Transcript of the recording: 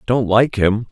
don't like him.